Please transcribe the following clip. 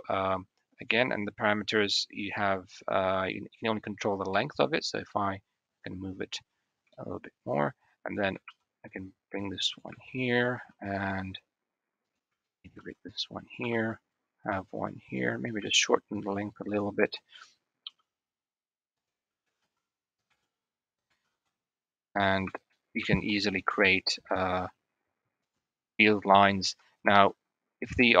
again, and the parameters you have, you can only control the length of it. So if I can move it a little bit more, and then I can bring this one here and integrate this one here, have one here, maybe just shorten the length a little bit. And you can easily create field lines. Now, if the